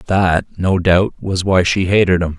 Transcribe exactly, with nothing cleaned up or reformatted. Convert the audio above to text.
That, no doubt, was why she hated him.